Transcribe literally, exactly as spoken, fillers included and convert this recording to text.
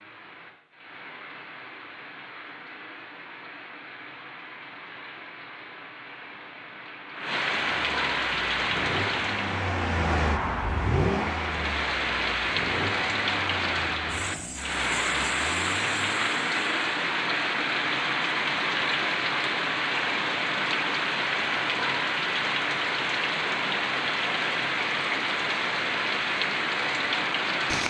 (no speech)